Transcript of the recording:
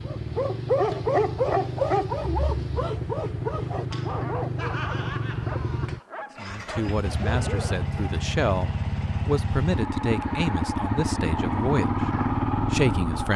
To what his master said through the shell, was permitted to take Amos on this stage of the voyage, shaking his friend